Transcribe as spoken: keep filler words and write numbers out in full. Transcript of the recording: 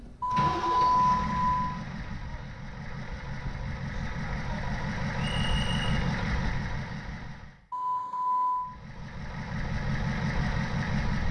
(no speech)